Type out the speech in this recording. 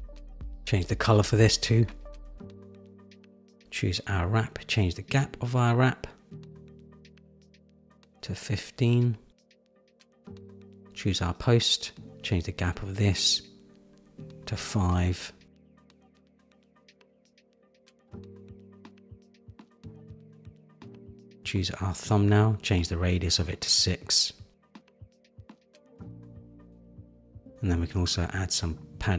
Change the color for this too. Choose our wrap, change the gap of our wrap to 15. Choose our post, change the gap of this to 5. Choose our thumbnail, change the radius of it to 6. And then we can also add some padding